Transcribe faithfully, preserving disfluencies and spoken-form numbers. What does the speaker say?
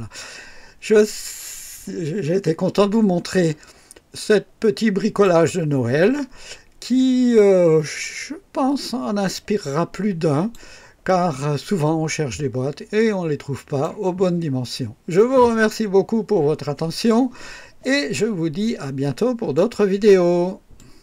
J'étais content de vous montrer ce petit bricolage de Noël qui, euh, je pense, en inspirera plus d'un, car souvent on cherche des boîtes et on ne les trouve pas aux bonnes dimensions. Je vous remercie beaucoup pour votre attention et je vous dis à bientôt pour d'autres vidéos.